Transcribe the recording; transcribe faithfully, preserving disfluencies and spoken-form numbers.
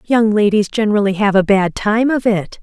Young ladies generally have a bad time of it.